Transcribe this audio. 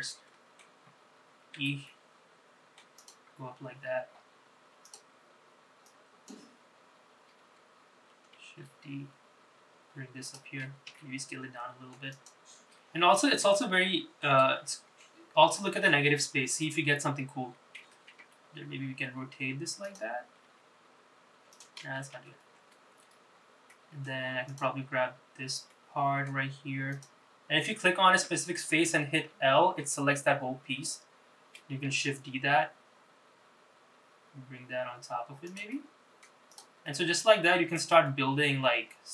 E, go up like that. Shift D, bring this up here. Maybe scale it down a little bit. And also, it's also very. Also look at the negative space. See if you get something cool. Then maybe we can rotate this like that. Nah, that's not good. And then I can probably grab this part right here. And if you click on a specific space and hit L, it selects that whole piece. You can Shift D that. And bring that on top of it maybe. And so just like that, you can start building like